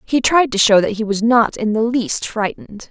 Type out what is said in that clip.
He tried to show that he was not in the least frightened.